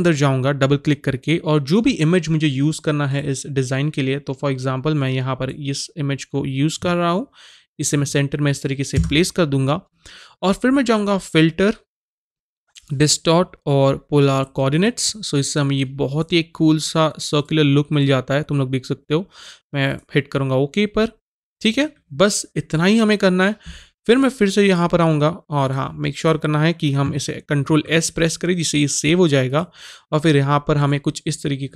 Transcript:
अंदर जाऊंगा double click करके और जो भी इमेज मुझे यूज़ करना है इस डिज़ाइन के लिए, तो फॉर एग्जांपल मैं यहाँ पर इस इमेज को यूज़ कर रहा हूँ, इसे मैं सेंटर में इस तरीके से प्लेस कर दूंगा और फिर मैं जाऊँगा फिल्टर, डिस्टॉर्ट और पोलर कोऑर्डिनेट्स। सो इससे हमें ये बहुत ही एक कूल सा सर्कुलर लुक मिल जाता है, तुम लोग देख सकते हो। मैं हिट करूँगा ओके पर, ठीक है, बस इतना ही हमें करना है। फिर मैं फिर से यहाँ पर आऊँगा और हाँ मेक श्योर करना है कि हम इसे Ctrl+S प्रेस करें जिससे ये सेव हो जाएगा और फिर यहाँ पर हमें कुछ इस तरीके का